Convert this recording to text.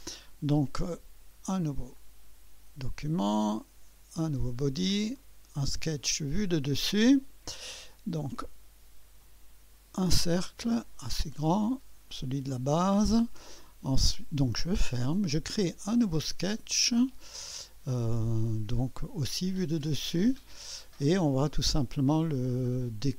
Donc un nouveau document, un nouveau body, un sketch vu de dessus, donc un cercle assez grand, celui de la base. Ensuite, donc je ferme, je crée un nouveau sketch, donc aussi vu de dessus, et on va tout simplement le découper